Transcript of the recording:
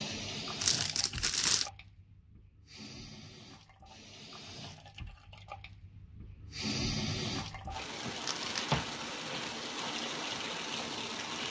(no speech)